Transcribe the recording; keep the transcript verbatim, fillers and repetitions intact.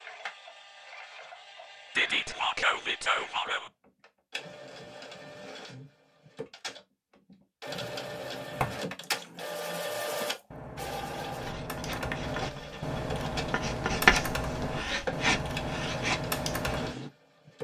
Delete Marco Vito Morrow.